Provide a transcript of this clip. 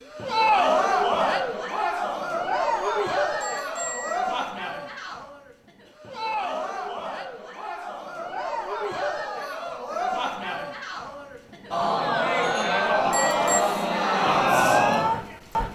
(no speech)